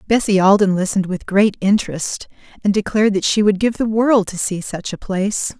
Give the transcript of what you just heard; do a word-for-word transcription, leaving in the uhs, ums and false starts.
Bessie Alden listened with great interest and declared that she would give the world to see such a place.